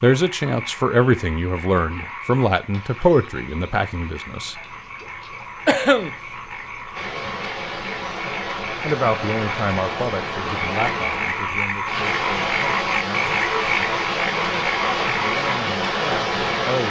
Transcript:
There's a chance for everything you have learned, from Latin to poetry in the packing business. And about the only time our products are given Latin names is when this